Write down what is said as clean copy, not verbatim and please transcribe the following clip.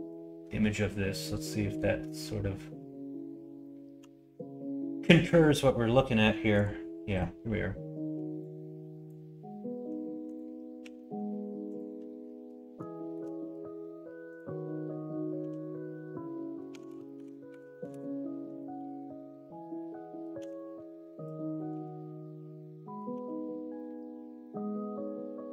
image of this. Let's see if that sort of concurs what we're looking at here. Yeah, here we are.